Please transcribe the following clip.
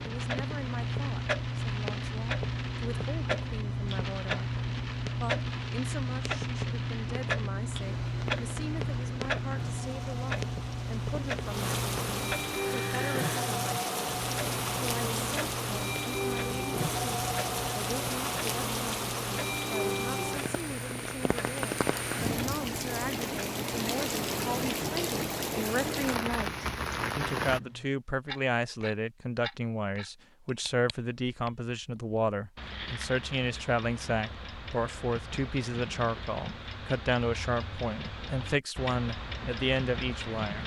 It was never in my thought, said Launcelot, to withhold the queen from my lord Arthur. But, insomuch she should have been dead for my sake, meseemeth it was my part to save her life, and put her from this place, to better recover myself. So I was sent for unto my lady of peace, I wot not for what purpose, for I was not sensing within the chamber door, but anon Sir Agravaine with the Mordred called me traitor in recreant light. He took out the two perfectly isolated conducting wires, which served for the decomposition of the water, and searching in his traveling sack, brought forth 2 pieces of charcoal, cut down to a sharp point, and fixed one at the end of each wire.